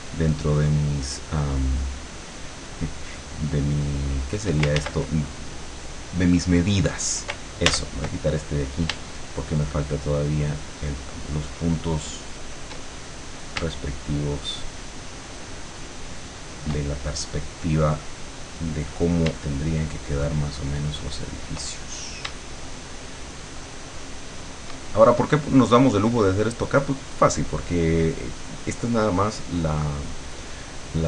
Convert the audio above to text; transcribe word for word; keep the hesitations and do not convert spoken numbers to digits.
dentro de mis um, de mi, ¿qué sería esto? De mis medidas. Eso, voy a quitar este de aquí porque me falta todavía el, los puntos respectivos de la perspectiva de cómo tendrían que quedar más o menos los edificios. Ahora, ¿por qué nos damos el lujo de hacer esto acá? Pues fácil, porque esta es nada más la,